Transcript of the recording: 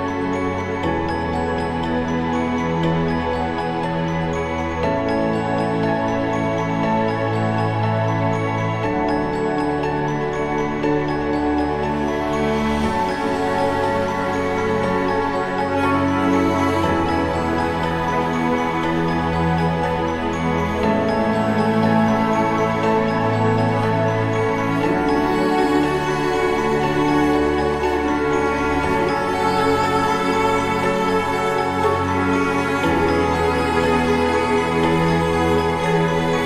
(no speech)